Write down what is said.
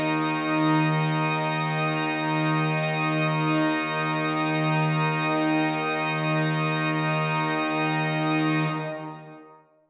(no speech)